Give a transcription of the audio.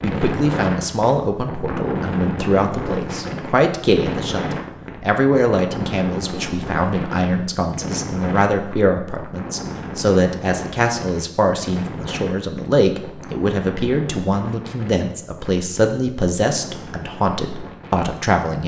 We quickly found a small open portal and went throughout the place, quite gay in the shelter, everywhere lighting candles which we found in iron sconces in the rather queer apartments, so that, as the castle is far seen from the shores of the lake, it would have appeared to one looking thence a place suddenly possessed and haunted, thought of travelling